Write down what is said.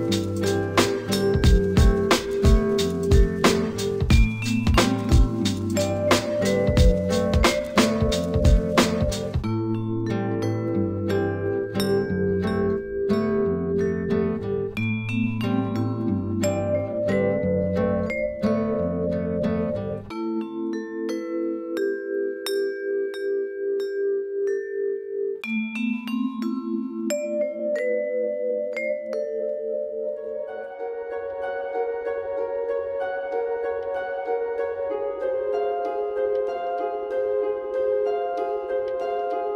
(no speech)